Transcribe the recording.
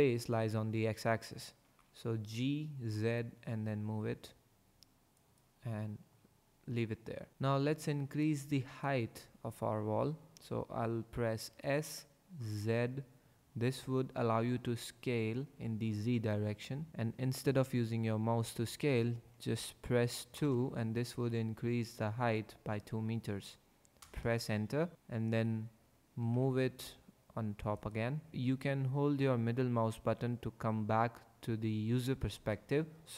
base lies on the x-axis. So G, Z, and then move it and leave it there. Now let's increase the height of our wall. So I'll press S, Z. This would allow you to scale in the Z direction, and instead of using your mouse to scale, just press 2 and this would increase the height by 2 meters. Press enter and then move it on top again. You can hold your middle mouse button to come back to the user perspective.